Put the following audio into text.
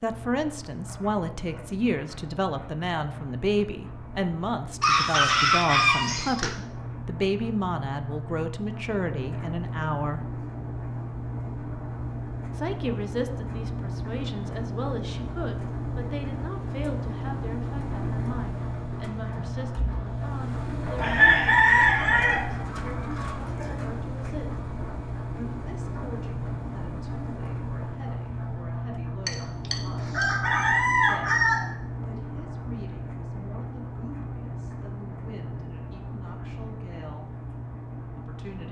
That, for instance, while it takes years to develop the man from the baby, and months to develop the dog from the puppy, the baby monad will grow to maturity in an hour. Psyche resisted these persuasions as well as she could, but they did not fail to have their effect on her mind, and when her sisters were gone, there were this urging that it took away for a headache or a heavy load on his mind, said that his reading was more lugubrious than the wind in an equinoctial gale. Opportunity